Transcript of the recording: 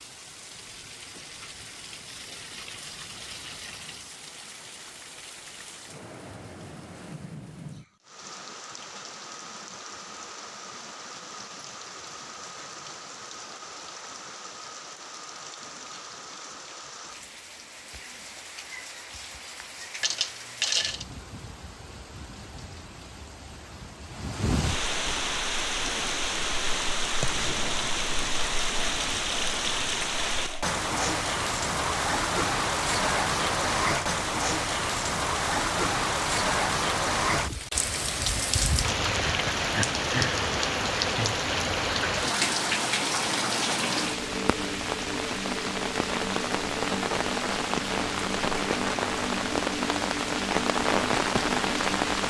(no speech)